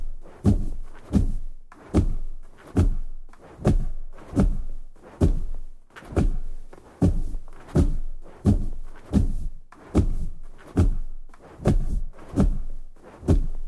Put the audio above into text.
(no speech)